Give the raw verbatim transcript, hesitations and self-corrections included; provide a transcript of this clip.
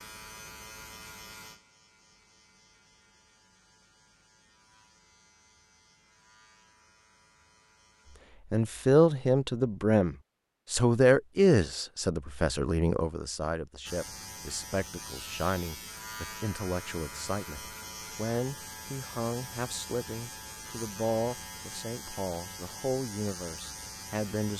and filled him to the brim. "So there is," said the professor, leaning over the side of the ship, his spectacles shining with intellectual excitement, "when he hung, half slipping, to the ball of Saint Paul, the whole universe had been destroyed.